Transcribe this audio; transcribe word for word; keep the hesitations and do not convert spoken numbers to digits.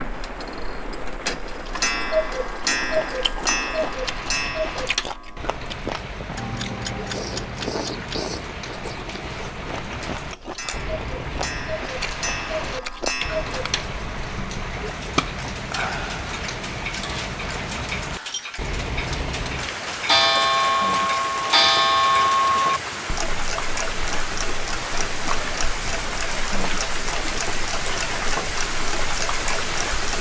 (no speech)